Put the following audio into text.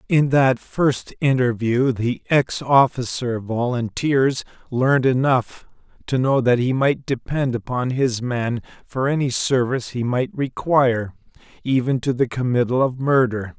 In that first interview, the ex-officer volunteers learned enough to know that he might depend upon his men for any service he might require, even to the committal of murder.